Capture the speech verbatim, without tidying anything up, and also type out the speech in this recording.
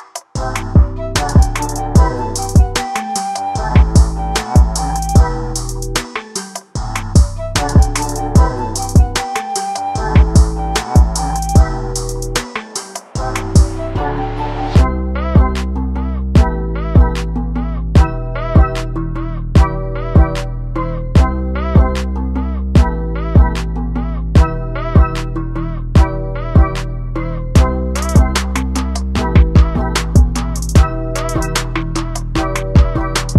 (no speech)